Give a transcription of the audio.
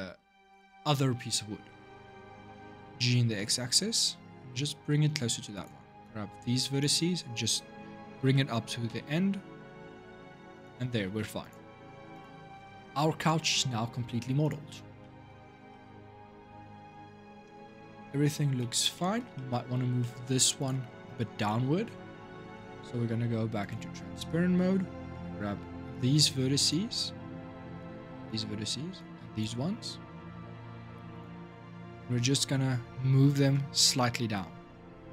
other piece of wood. G in the x-axis, just bring it closer to that one. Grab these vertices and just bring it up to the end. And there, we're fine. Our couch is now completely modeled. Everything looks fine. We might want to move this one a bit downward. So we're going to go back into transparent mode. Grab these vertices, and these ones. We're just going to move them slightly down.